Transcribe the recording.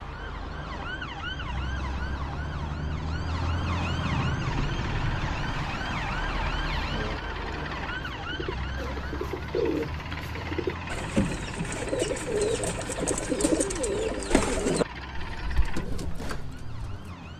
(no speech)